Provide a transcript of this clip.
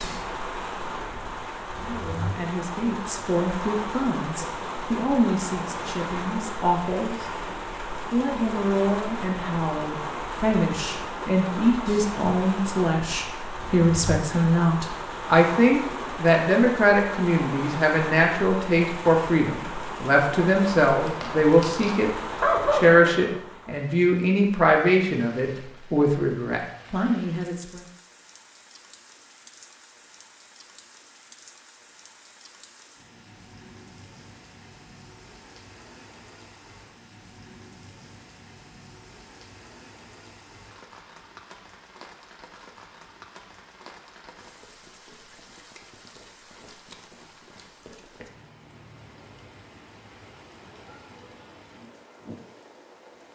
At his gates 4 feet funds, he only seeks chickens, offals. Let him roar and howl, famish, and eat his own flesh. He respects him not. I think that democratic communities have a natural taste for freedom. Left to themselves, they will seek it, cherish it, and view any privation of it with regret. Pliny has expressed.